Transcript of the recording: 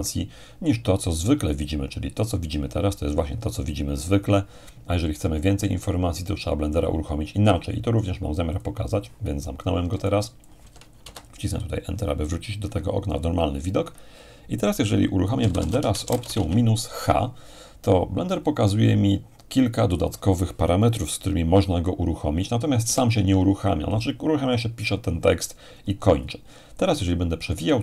niż to, co zwykle widzimy, czyli to, co widzimy teraz, to jest właśnie to, co widzimy zwykle, a jeżeli chcemy więcej informacji, to trzeba Blendera uruchomić inaczej i to również mam zamiar pokazać, więc zamknąłem go teraz. Wcisnę tutaj Enter, aby wrócić do tego okna w normalny widok. I teraz jeżeli uruchomię Blendera z opcją "-H", to Blender pokazuje mi kilka dodatkowych parametrów, z którymi można go uruchomić, natomiast sam się nie uruchamia. Znaczy uruchamia się, pisze ten tekst i kończy. Teraz jeżeli będę przewijał